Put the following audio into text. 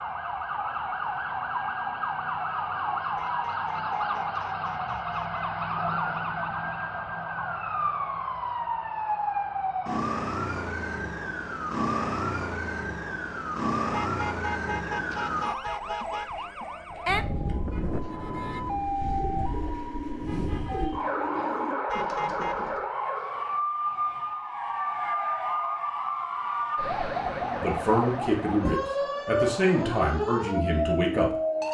The fur kicked in the ribs, at the same time urging him to wake up.